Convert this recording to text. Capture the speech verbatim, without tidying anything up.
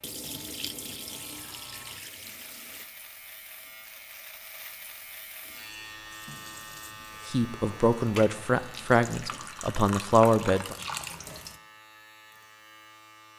Heap of broken red fra fragments upon the flower bed.